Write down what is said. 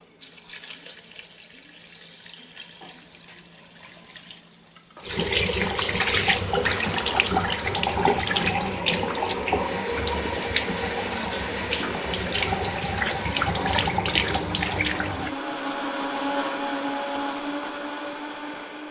(no speech)